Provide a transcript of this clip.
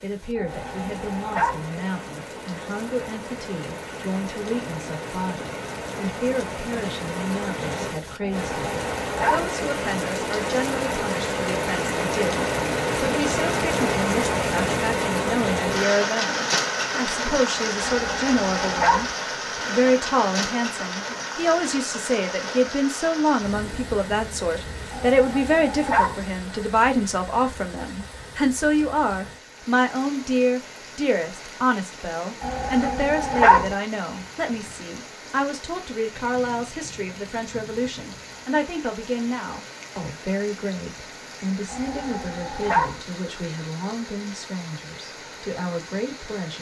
It appeared that we had been lost in the mountain, and hunger and fatigue, joined to weakness of body, and fear of perishing in the mountains, had crazed me. Those who offend us are generally punished for the offense they do. Would we so frequently miss the satisfaction of knowing that we are avenged? I suppose she is a sort of Juno of a woman, very tall and handsome. He always used to say that he had been so long among people of that sort, that it would be very difficult for him to divide himself off from them. And so you are, my own dear, dearest, honest Belle, and the fairest lady that I know. Let me see. I was told to read Carlyle's History of the French Revolution, and I think I'll begin now. Oh, very great. And descending with the rapidity to which we have long been strangers, to our great pleasure,